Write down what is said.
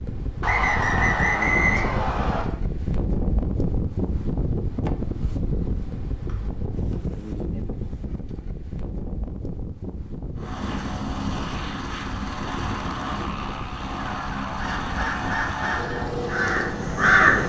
(no speech)